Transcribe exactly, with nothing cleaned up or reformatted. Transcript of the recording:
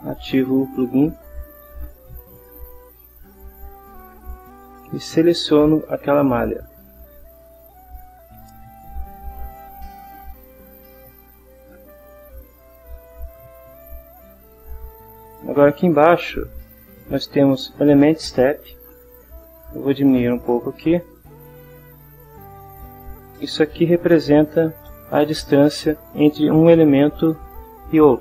ativo o plugin e seleciono aquela malha. Agora aqui embaixo nós temos Element Step. Eu vou diminuir um pouco aqui. Isso aqui representa a distância entre um elemento e outro.